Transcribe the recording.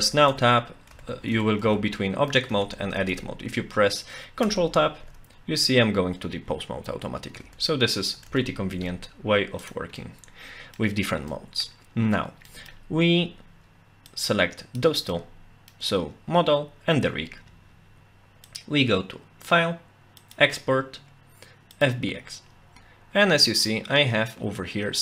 Now tab, you will go between object mode and edit mode. If you press Control tab, you see I'm going to the pose mode automatically. So this is pretty convenient way of working with different modes. Now we select those two, so model and the rig. We go to File, Export, FBX. And as you see, I have over here